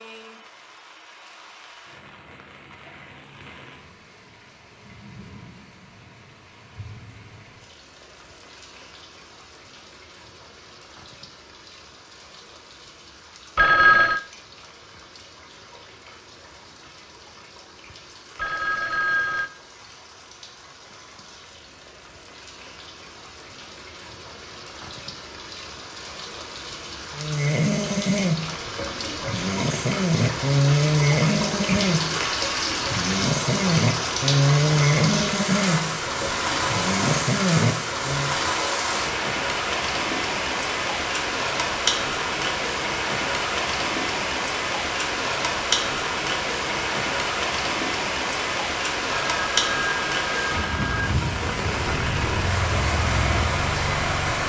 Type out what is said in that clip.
(no speech)